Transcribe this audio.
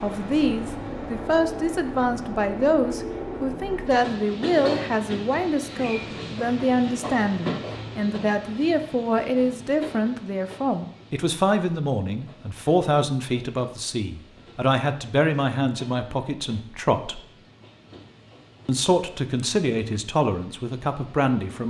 Of these, the first is advanced by those who think that the will has a wider scope than the understanding, and that therefore it is different therefrom. It was 5 in the morning, and 4,000 feet above the sea, and I had to bury my hands in my pockets and trot, and sought to conciliate his tolerance with a cup of brandy from